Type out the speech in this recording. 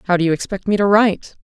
How do you expect me to write?